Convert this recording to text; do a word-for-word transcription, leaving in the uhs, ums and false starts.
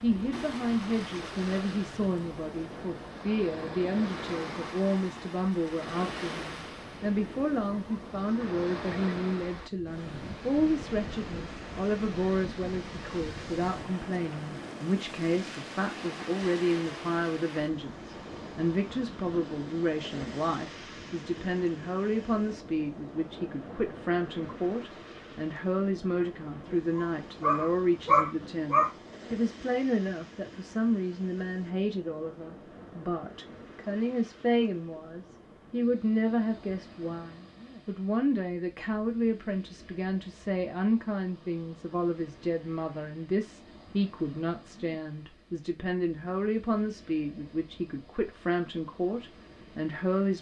He hid behind hedges whenever he saw anybody, for fear the undertones of War Mister Bumble were after him, and before long he found a road that he knew led to London. All this wretchedness Oliver bore as well as he could, without complaining, in which case the fat was already in the fire with a vengeance, and Victor's probable duration of life was dependent wholly upon the speed with which he could quit Frampton Court and hurl his motor car through the night to the lower reaches of the Thames. It was plain enough that for some reason the man hated Oliver, but, cunning as Fagin was, he would never have guessed why. But one day the cowardly apprentice began to say unkind things of Oliver's dead mother, and this he could not stand. It was dependent wholly upon the speed with which he could quit Frampton Court and hurl his